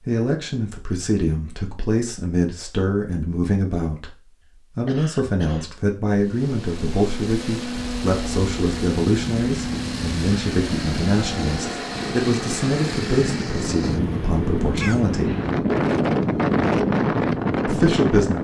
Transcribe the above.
The election of the Presidium took place amid stir and moving about. Avanasov announced that by agreement of the Bolsheviki, left socialist revolutionaries, and Mensheviki internationalists, it was decided to base the Presidium upon proportionality. Official business